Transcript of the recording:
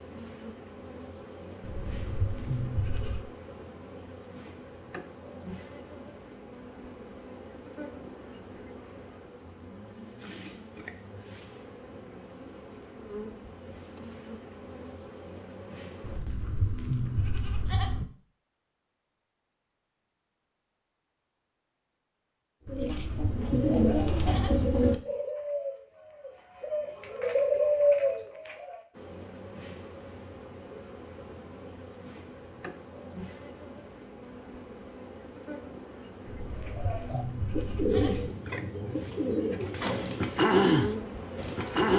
(no speech)